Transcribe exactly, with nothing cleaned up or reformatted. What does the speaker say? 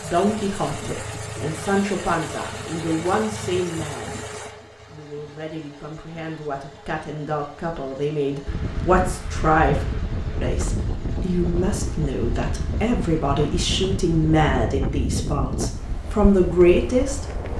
Don Quixote and Sancho Panza in the one same man. You will readily comprehend what a cat and dog couple they made, what strife place. You must know that everybody is shooting mad in these parts, from the greatest